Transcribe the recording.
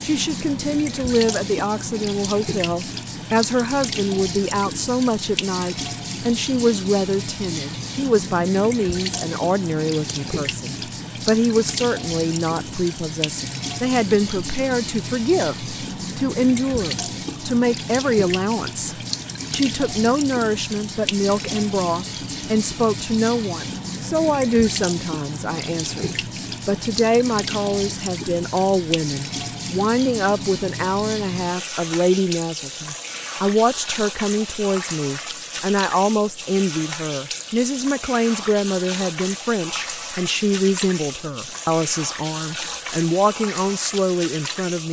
She should continue to live at the Occidental Hotel, as her husband would be out so much at night, and she was rather timid. He was by no means an ordinary looking person, but he was certainly not prepossessing. They had been prepared to forgive, to endure, to make every allowance. She took no nourishment but milk and broth, and spoke to no one. "So I do sometimes," I answered, "but to day my callers have been all women," winding up with an hour and a half of Lady Naselton. I watched her coming towards me, and I almost envied her. Mrs. McLane's grandmother had been French, and she resembled her. Alice's arm, and walking on slowly in front of me.